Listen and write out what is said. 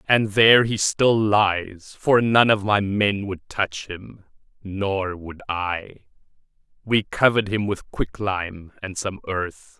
And there he still lies, for none of my men would touch him, nor would I. We covered him with quicklime and some earth,